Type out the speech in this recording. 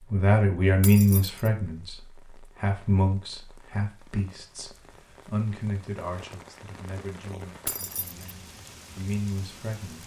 Without it, we are meaningless fragments, half monks, half beasts, unconnected arches that have never joined into a meaningless fragment.